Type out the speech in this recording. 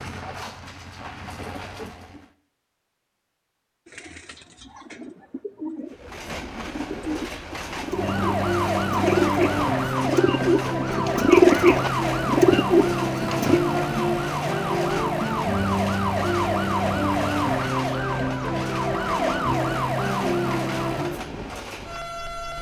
(no speech)